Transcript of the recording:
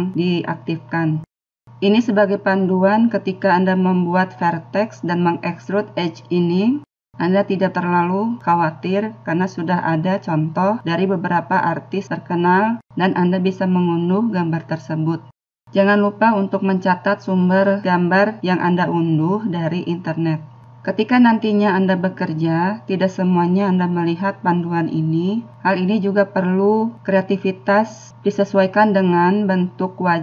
diaktifkan. Ini sebagai panduan ketika Anda membuat vertex dan mengextrude edge ini, Anda tidak terlalu khawatir karena sudah ada contoh dari beberapa artis terkenal dan Anda bisa mengunduh gambar tersebut. Jangan lupa untuk mencatat sumber gambar yang Anda unduh dari internet. Ketika nantinya Anda bekerja, tidak semuanya Anda melihat panduan ini. Hal ini juga perlu kreativitas disesuaikan dengan bentuk wajah